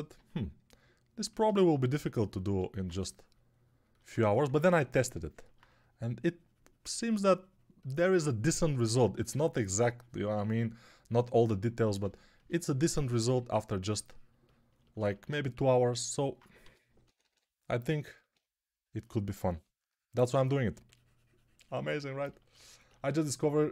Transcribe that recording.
this probably will be difficult to do in just a few hours, but then I tested it. And it seems that there is a decent result. It's not exact, you know what I mean? Not all the details, but it's a decent result after just like maybe 2 hours. So I think it could be fun. That's why I'm doing it. Amazing, right? I just discovered